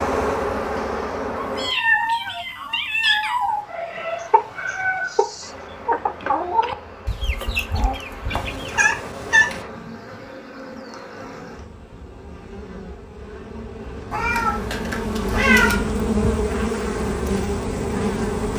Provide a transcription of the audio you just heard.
(no speech)